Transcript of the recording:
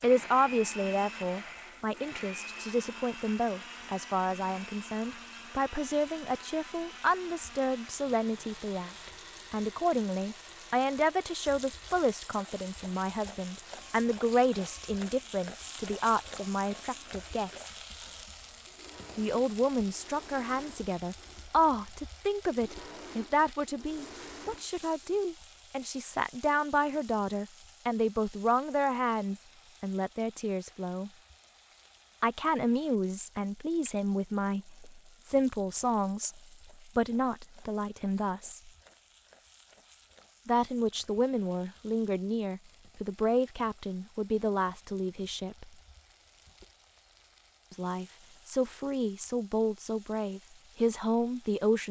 It is obviously, therefore, my interest to disappoint them both, as far as I am concerned, by preserving a cheerful, undisturbed serenity throughout, and accordingly I endeavor to show the fullest confidence in my husband, and the greatest indifference to the arts of my attractive guest." The old woman struck her hands together. "Ah, to think of it! If that were to be, what should I do?" And she sat down by her daughter, and they both wrung their hands and let their tears flow. I can amuse and please him with my simple songs, but not delight him thus. That in which the women were lingered near, for the brave captain would be the last to leave his ship. Life, so free, so bold, so brave, his home the ocean